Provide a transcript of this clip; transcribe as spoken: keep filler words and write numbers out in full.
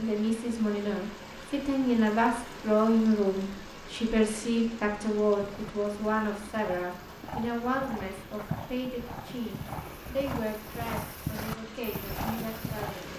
Missus Molyneux, sitting in a vast drawing-room. She perceived Doctor Ward. It was one of several. In a wilderness of faded cheeks, they were dressed for the occasion in that garden.